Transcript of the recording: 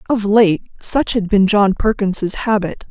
Of late, such had been John Perkins's habit.